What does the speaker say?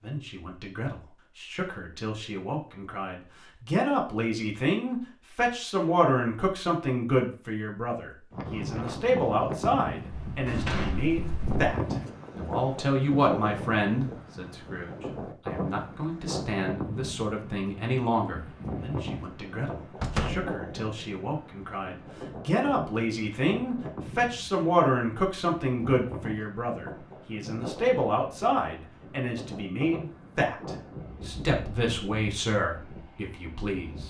Then she went to Gretel, shook her till she awoke, and cried, "Get up, lazy thing! Fetch some water and cook something good for your brother. He is in the stable outside, and is to be made fat." "I'll tell you what, my friend," said Scrooge, "I am not going to stand this sort of thing any longer." Then she went to Gretel, shook her till she awoke, and cried, "Get up, lazy thing! Fetch some water and cook something good for your brother. He is in the stable outside, and is to be made fat." "Step this way, sir, if you please,"